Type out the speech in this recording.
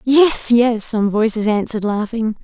Yes, some voices answered, laughing.